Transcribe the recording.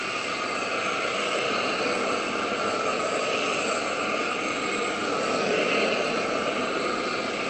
(no speech)